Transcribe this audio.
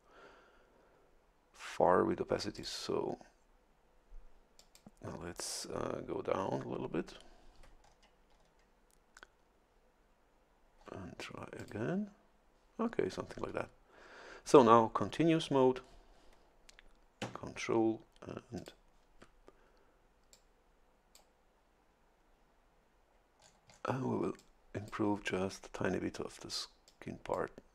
far with opacity, so let's go down a little bit and try again. Okay, something like that. So now continuous mode, control, and we will improve just a tiny bit of the skin part